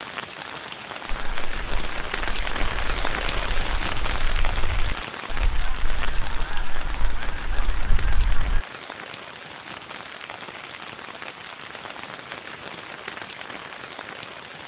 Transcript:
(no speech)